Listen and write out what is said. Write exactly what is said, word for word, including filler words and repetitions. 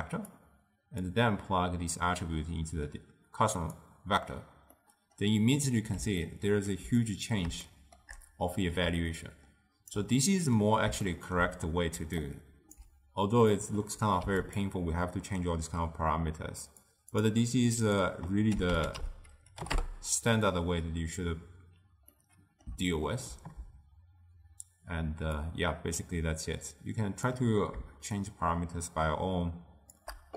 vector, and then plug this attribute into the custom vector, then immediately you can see there is a huge change of the evaluation. So this is more actually correct way to do it. Although it looks kind of very painful, we have to change all these kind of parameters. But this is uh, really the standard way that you should deal with. And uh, yeah, basically that's it. You can try to change parameters by your own